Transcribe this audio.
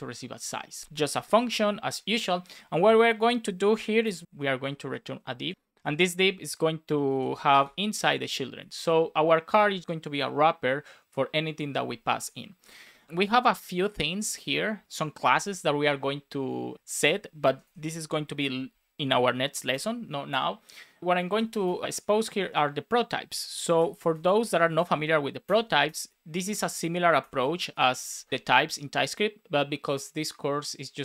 to receive a size. Just a function as usual. And what we're going to do here is we are going to return a div. And this div is going to have inside the children. So our card is going to be a wrapper for anything that we pass in. We have a few things here, some classes that we are going to set, but this is going to be in our next lesson, not now. What I'm going to expose here are the prototypes. So for those that are not familiar with the prototypes, this is a similar approach as the types in TypeScript, but because this course is just